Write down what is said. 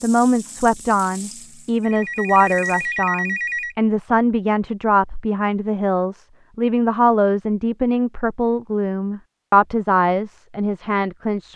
The moments swept on, even as the water rushed on, and the sun began to drop behind the hills, leaving the hollows in deepening purple gloom. He dropped his eyes, and his hand clenched